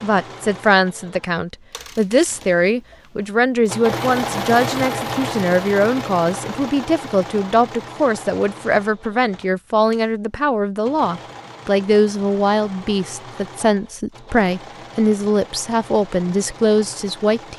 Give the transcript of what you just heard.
"But," said Franz the Count, "with this theory, which renders you at once judge and executioner of your own cause, it would be difficult to adopt a course that would forever prevent your falling under the power of the law, like those of a wild beast that scents its prey, and his lips, half open, disclosed his white